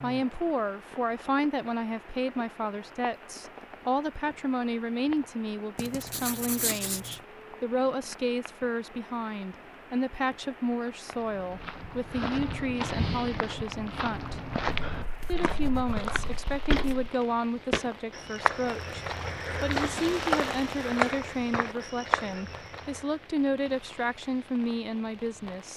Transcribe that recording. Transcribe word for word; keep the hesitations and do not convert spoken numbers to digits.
I am poor, for I find that when I have paid my father's debts, all the patrimony remaining to me will be this crumbling grange, the row of scathed firs behind, and the patch of moorish soil, with the yew trees and holly bushes in front. I waited a few moments, expecting he would go on with the subject first broached, but he seemed to have entered another train of reflection. His look denoted abstraction from me and my business.